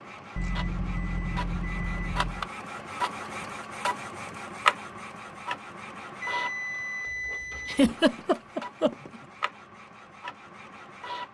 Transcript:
(no speech)